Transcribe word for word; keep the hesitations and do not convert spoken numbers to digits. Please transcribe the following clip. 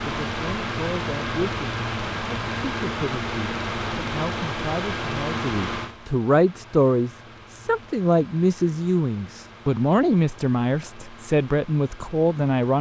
But the phone calls that with you. What's secretivity? And how can private Marjorie to write stories, something like Missus Ewing's? Good morning, Mister Myers, said Breton with cold and ironic